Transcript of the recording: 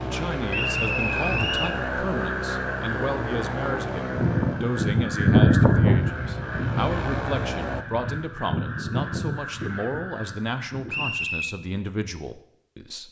Chinese has been called the type of permanence, and well he has merited it, dozing as he has through the ages. Our reflection brought into prominence not so much the moral as the national consciousness of the individual.